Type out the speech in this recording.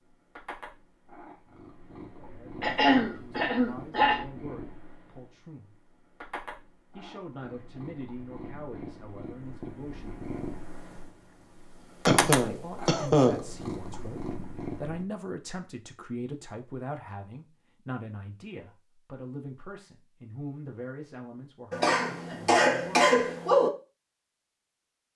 Poltroon. He showed neither timidity nor cowardice, however, in his devotion. I ought to confess, he once wrote, that I never attempted to create a type without having, not an idea, but a living person, in whom the various elements were